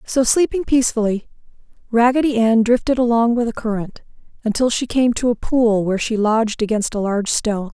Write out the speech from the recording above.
So sleeping peacefully, Raggedy Ann drifted along with the current until she came to a pool where she lodged against a large stone.